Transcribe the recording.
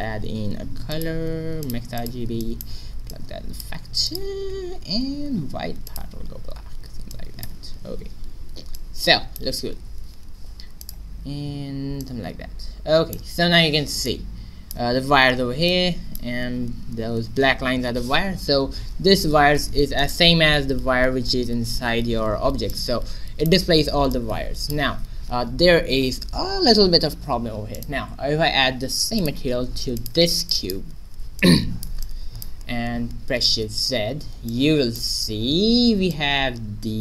add in a color, mixed RGB, plug that in factor, and white part will go black, something like that. Okay, so looks good, and something like that. Okay, so now you can see the wires over here, and those black lines are the wires. So this wires is as same as the wire which is inside your object, so it displays all the wires. Now there is a little bit of problem over here. Now if I add the same material to this cube and press Shift Z, you will see we have the